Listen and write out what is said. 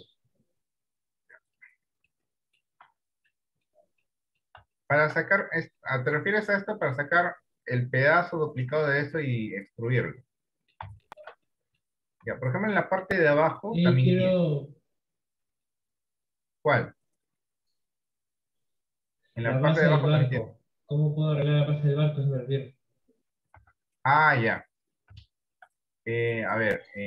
Para sacar, ¿te refieres a esto para sacar el pedazo duplicado de eso y extruirlo? Ya, por ejemplo, en la parte de abajo también. Quiero... ¿Cuál? En la parte de abajo también. ¿Cómo puedo arreglar la base del barco? Ah, ya. A ver,